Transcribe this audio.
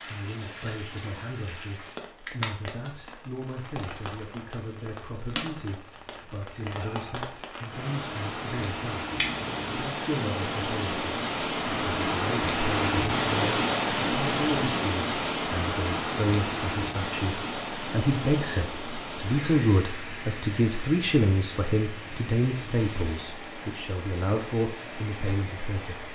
I will not say it was not handwriting, neither that nor my face as yet recovered their proper beauty, but in other respects, and for the most part, very bad. Ask your mother for her instance. It is the way with her in most matters. He can't do anything, and there is so much satisfaction, and he begs her to be so good as to give 3 shillings for him to Dame Staples, which shall be allowed for in the payment of her debt.